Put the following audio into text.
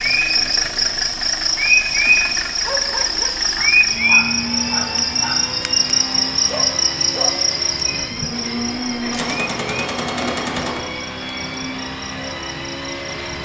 (no speech)